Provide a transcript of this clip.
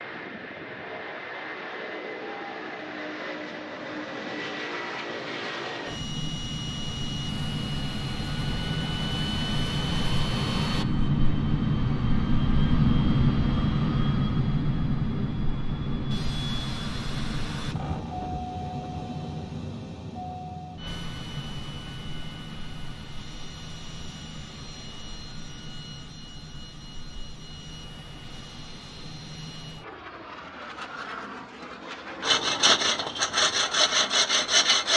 (no speech)